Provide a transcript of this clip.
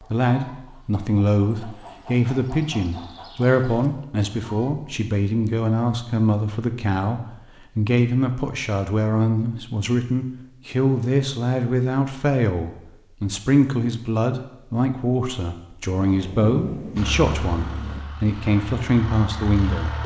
The lad, nothing loath, gave her the pigeon, whereupon, as before, she bade him go and ask her mother for the cow, and gave him a potsherd whereon was written, "Kill this lad without fail, and sprinkle his blood like water," drawing his bow, and shot one, and it came fluttering past the window.